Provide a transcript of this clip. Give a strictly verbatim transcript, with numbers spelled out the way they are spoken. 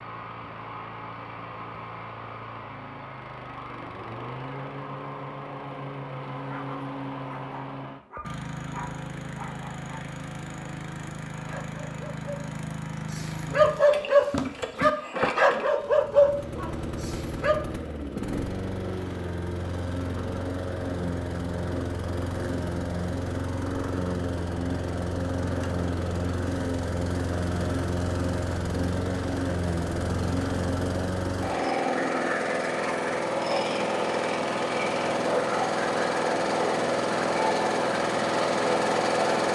(no speech)